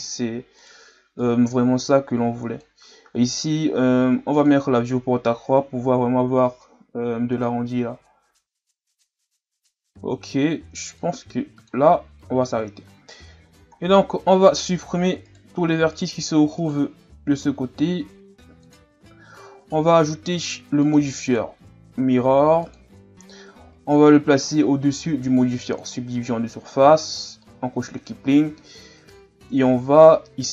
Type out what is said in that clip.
c'est vraiment ça que l'on voulait. Ici, on va mettre la viewport à croix pour pouvoir vraiment avoir de l'arrondi là. Ok, je pense que là, on va s'arrêter. Et donc, on va supprimer tous les vertices qui se retrouvent de ce côté. On va ajouter le modifieur mirror. On va le placer au-dessus du modifieur subdivision de surface. On coche le keepling. Et on va ici